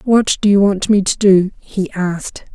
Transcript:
"What do you want me to do?" he asked.